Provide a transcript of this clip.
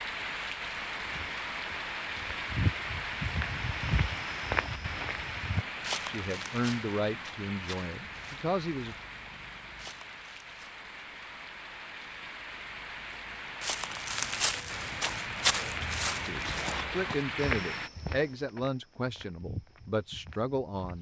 She had earned the right to enjoy it because he was. Split Infinity. Eggs at lunch questionable, but struggle on.